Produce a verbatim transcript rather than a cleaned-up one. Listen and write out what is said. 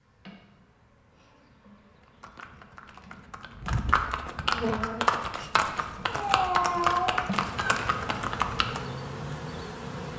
Yeah.